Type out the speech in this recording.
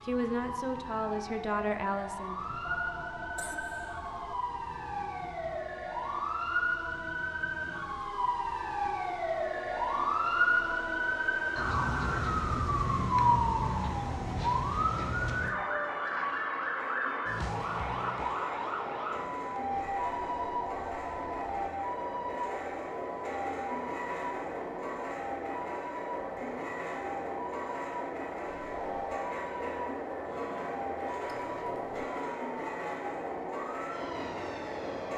She was not so tall as her daughter Allison.